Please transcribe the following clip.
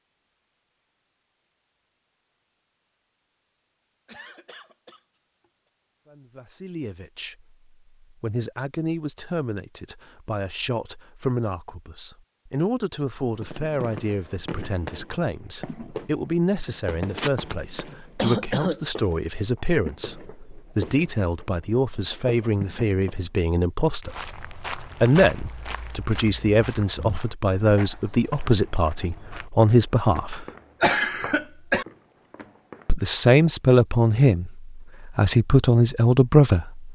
Ivan Vassilievich, when his agony was terminated by a shot from an arquebus. In order to afford a fair idea of this pretender's claims, it will be necessary in the first place to recount the story of his appearance, as detailed by the authors favouring the theory of his being an impostor, and then to produce the evidence offered by those of the opposite party on his behalf. Put the same spell upon him as he put on his elder brother,